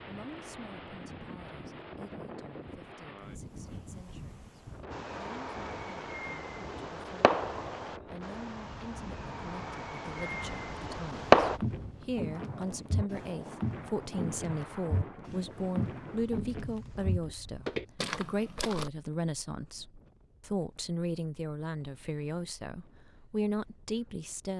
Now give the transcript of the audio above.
Among the smaller principalities of Italy during the 15th and 16th centuries, and none more intimately connected with the literature of the times. Here, on September 8, 1474, was born Ludovico Ariosto, the great poet of the Renaissance. Thought in reading the Orlando Furioso, we are not deeply stirred